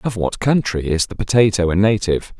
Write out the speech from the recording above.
Of what country is the potato a native?